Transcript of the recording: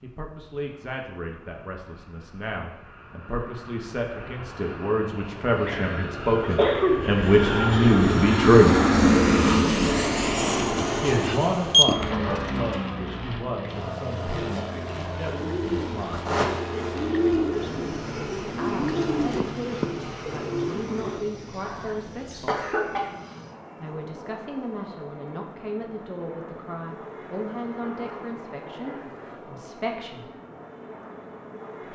He purposely exaggerated that restlessness now, and purposely set against it words which Feversham had spoken, and which he knew to be true. He had drawn a thought from her tone which he was with some feeling never in his mind. I should not be quite so respectful. They were discussing the matter when a knock came at the door with the cry, "All hands on deck for inspection." Inspection!